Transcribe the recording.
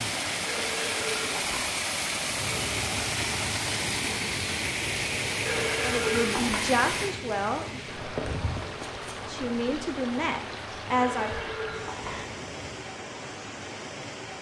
And it would be just as well to meet the neck as I